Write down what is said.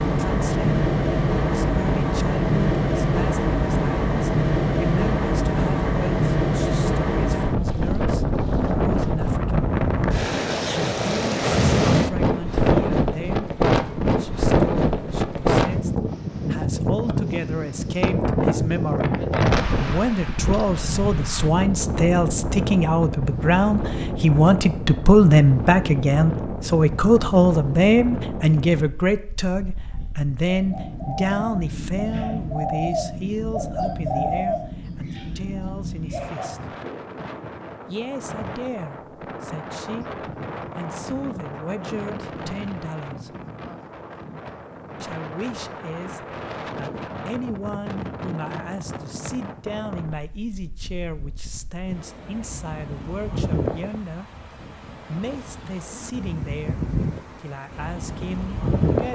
Altogether escaped his memory. When the troll saw the swine's tail sticking out of the ground, he wanted to pull them back again, so he caught hold of them and gave a great tug, and then down he fell with his heels up in the air and the tails in his fist. "Yes, I dare," said she, and so they wagered $10. Which I wish is that anyone whom I ask to sit down in my easy chair which stands inside the workshop yonder may stay sitting there till I ask him to get